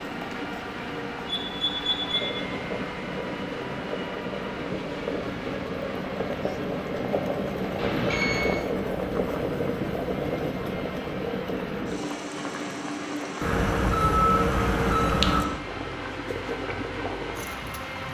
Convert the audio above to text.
(no speech)